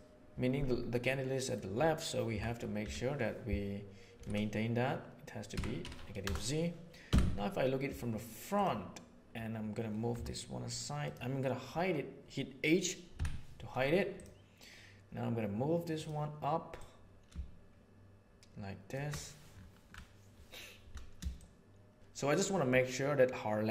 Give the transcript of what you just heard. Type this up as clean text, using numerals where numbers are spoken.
meaning the candle is at the left, so we have to make sure that we maintain that. It has to be negative Z. Now if I look at it from the front, and I'm gonna move this one aside, I'm gonna hide it, hit H to hide it. Now I'm gonna move this one up like this. So I just want to make sure that our